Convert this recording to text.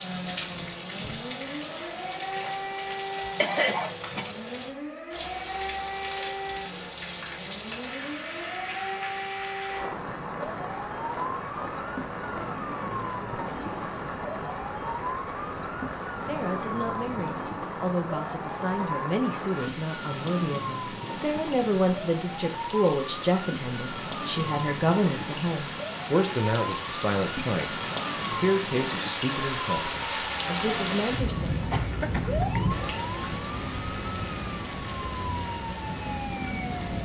Sarah did not marry. Although gossip assigned her many suitors not unworthy of her, Sarah never went to the district school which Jeff attended. She had her governess at home. Worse than that was the silent type. A clear case of stupid incompetence. A group of men were staying.